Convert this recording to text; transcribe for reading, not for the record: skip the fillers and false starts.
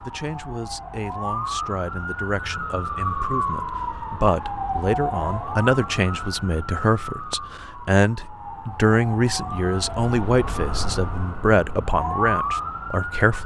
The change was a long stride in the direction of improvement, but later on, another change was made to Herefords, and during recent years, only white faces have been bred upon the ranch. Are carefully